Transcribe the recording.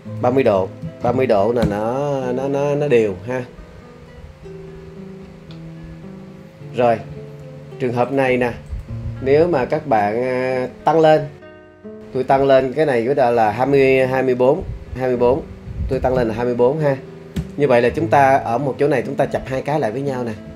30 độ là nó đều ha. Rồi trường hợp này nè, nếu mà các bạn tăng lên, tôi tăng lên cái này của là 24, tôi tăng lên là 24 ha. Như vậy là chúng ta ở một chỗ này chúng ta chập hai cái lại với nhau nè,